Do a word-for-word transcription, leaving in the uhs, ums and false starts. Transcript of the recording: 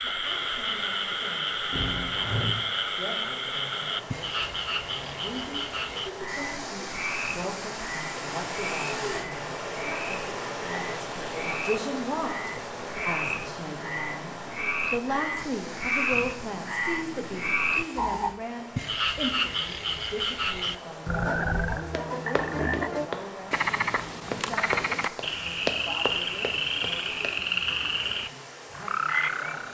Maybe because we welcome and collectivize technology and vision what? Asked the shaggy man. The last leaf of the royal plant seized the beast even as he ran. Instantly, it disappeared from view. It was like the blinking of a marionette movie. Exactly. It just means the body again. You know, it just means, you know, I, I,